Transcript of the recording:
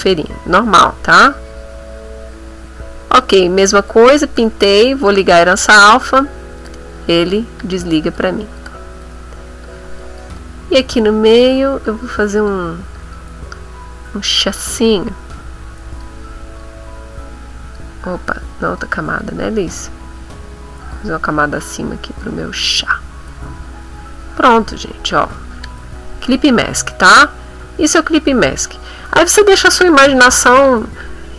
ferindo, normal, tá? Ok, mesma coisa, pintei, vou ligar a herança alfa, ele desliga para mim. E aqui no meio eu vou fazer um chacinho. Opa, na outra camada, né, Liz? Vou fazer uma camada acima aqui pro meu chá. Pronto, gente, ó. Clip Mask, tá? Isso é o Clip Mask. Aí você deixa a sua imaginação